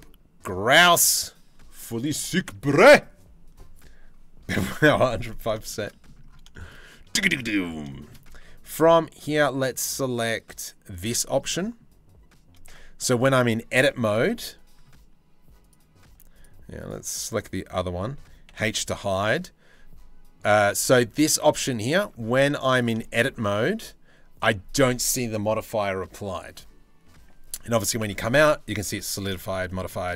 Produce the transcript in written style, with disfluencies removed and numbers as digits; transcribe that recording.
Grouse. Fully sick, bruh. 105%. From here, let's select this option. So when I'm in edit mode, yeah, let's select the other one, H to hide. So this option here, when I'm in edit mode, I don't see the modifier applied. And obviously when you come out, you can see it's solidified, modified,